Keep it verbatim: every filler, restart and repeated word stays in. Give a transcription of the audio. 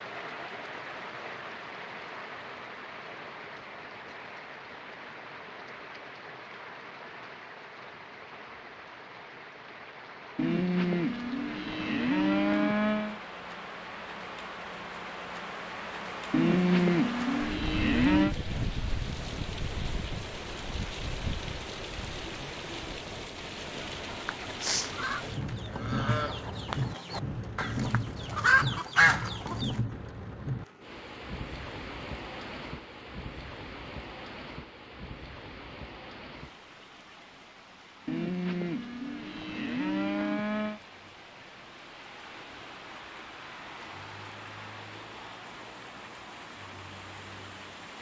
(no speech)